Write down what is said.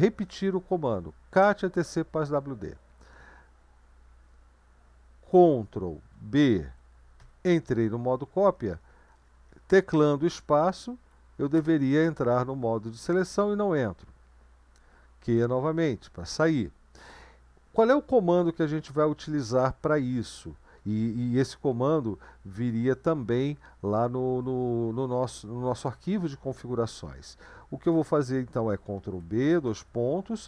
repetir o comando cat etc passwd. Ctrl B, entrei no modo cópia, teclando espaço, eu deveria entrar no modo de seleção e não entro. Q novamente, para sair. Qual é o comando que a gente vai utilizar para isso? E esse comando viria também lá no nosso arquivo de configurações. O que eu vou fazer então é Ctrl B, 2 pontos,